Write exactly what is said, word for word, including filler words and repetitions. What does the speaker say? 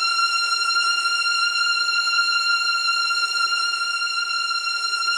(no speech)